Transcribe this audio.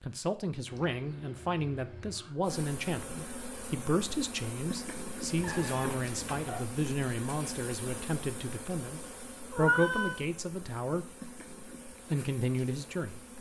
Consulting his ring and finding that this was an enchantment, he burst his chains, seized his armor in spite of the visionary monsters who attempted to defend him, broke open the gates of the tower, and continued his journey,